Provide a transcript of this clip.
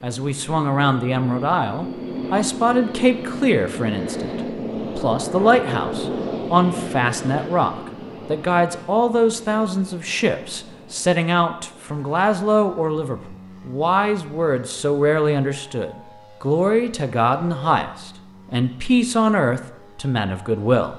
As we swung around the Emerald Isle, I spotted Cape Clear for an instant, plus the lighthouse on Fastnet Rock that guides all those thousands of ships setting out from Glasgow or Liverpool. Wise words so rarely understood. Glory to God in the highest, and peace on earth to men of good will.